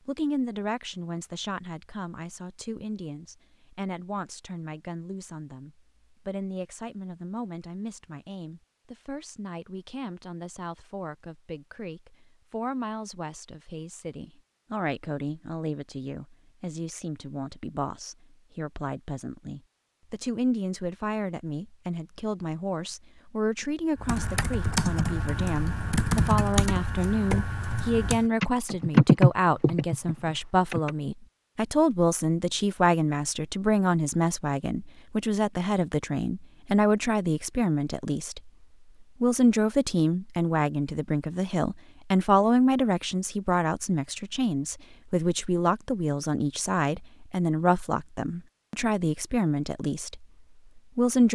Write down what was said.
Looking in the direction whence the shot had come, I saw 2 Indians, and at once turned my gun loose on them. But in the excitement of the moment, I missed my aim. The first night we camped on the South Fork of Big Creek, 4 miles west of Hays City. "All right, Cody, I'll leave it to you, as you seem to want to be boss," he replied pleasantly. The 2 Indians who had fired at me and had killed my horse were retreating across the creek on a beaver dam. The following afternoon, he again requested me to go out and get some fresh buffalo meat. I told Wilson, the chief wagon master, to bring on his mess wagon, which was at the head of the train, and I would try the experiment at least. Wilson drove the team and wagon to the brink of the hill, and following my directions, he brought out some extra chains, with which we locked the wheels on each side, and then rough-locked them. Try the experiment at least. Wilson